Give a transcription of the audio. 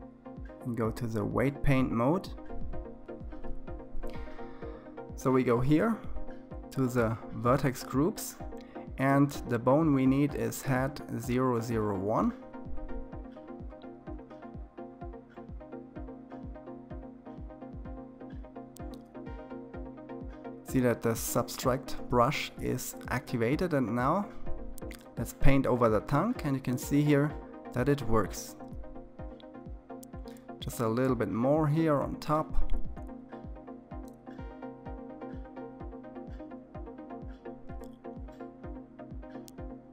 and go to the weight paint mode. So we go here to the vertex groups, and the bone we need is head 001. See that the subtract brush is activated, and now let's paint over the tongue, and you can see here that it works. Just a little bit more here on top.